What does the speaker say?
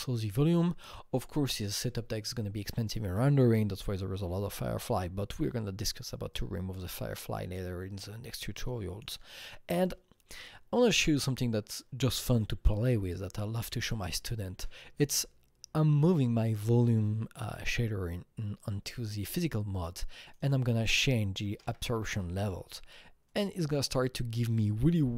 fuzzy volume. Of course, the setup deck is going to be expensive in rendering, that's why there is a lot of Firefly, but we're going to discuss about to remove the Firefly later in the next tutorials. And I want to show you something that's just fun to play with, that I love to show my student. I'm moving my volume shader onto the physical mode, and I'm gonna change the absorption levels, and it's gonna start to give me really